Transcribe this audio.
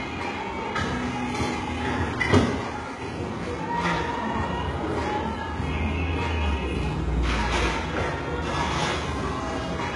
(no speech)